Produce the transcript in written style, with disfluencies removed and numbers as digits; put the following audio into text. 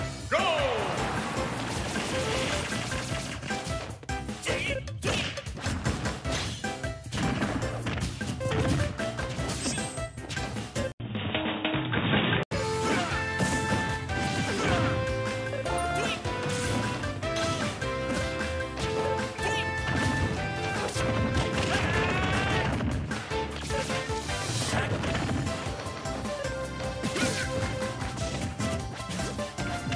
(no speech)